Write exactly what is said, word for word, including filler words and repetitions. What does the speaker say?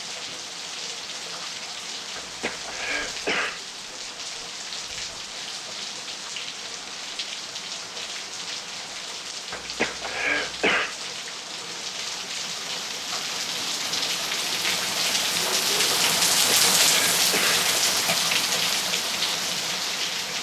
(no speech)